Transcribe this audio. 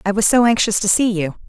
I was so anxious to see you.